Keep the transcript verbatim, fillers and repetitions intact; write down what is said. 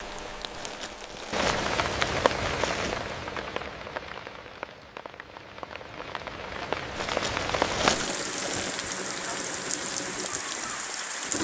(no speech)